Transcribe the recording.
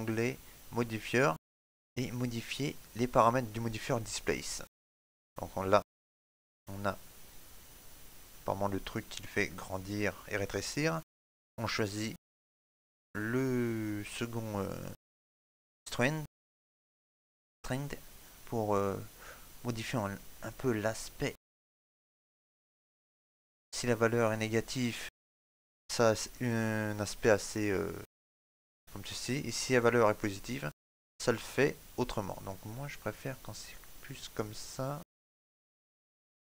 onglet modifieur et modifier les paramètres du modifieur displace. Donc on a apparemment le truc qui le fait grandir et rétrécir. On choisit le second strength pour modifier un peu l'aspect. Si la valeur est négative, ça a un aspect assez comme ceci. Et si la valeur est positive, ça le fait autrement. Donc moi je préfère quand c'est plus comme ça.